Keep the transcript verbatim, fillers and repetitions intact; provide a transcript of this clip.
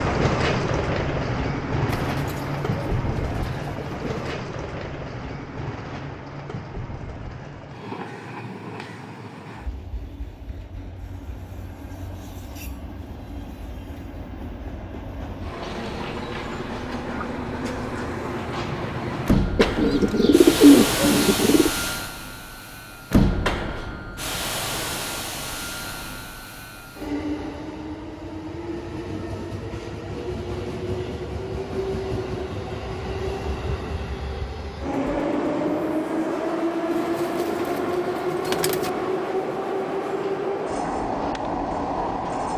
(no speech)